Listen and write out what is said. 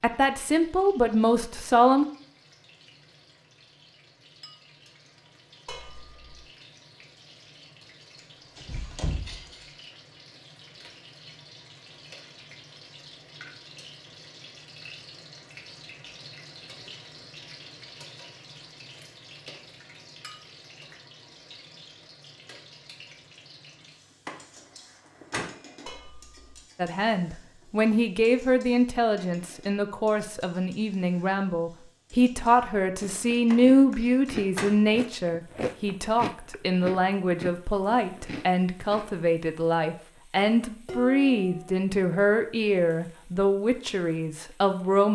At that simple but most solemn that hand. When he gave her the intelligence in the course of an evening ramble, he taught her to see new beauties in nature. He talked in the language of polite and cultivated life, and breathed into her ear the witcheries of romance.